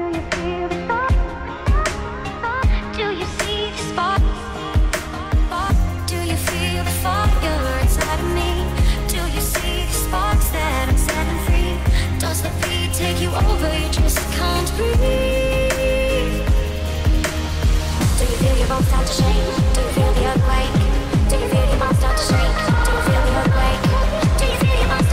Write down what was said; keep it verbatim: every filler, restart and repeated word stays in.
Over, you just can't breathe. Do you feel your bones start to shake? Do you feel the earthquake? Do you feel your mind start to shake? Do you feel the earthquake?